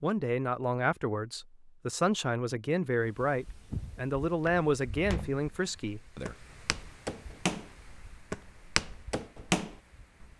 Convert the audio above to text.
One day, not long afterwards, the sunshine was again very bright, and the little lamb was again feeling frisky.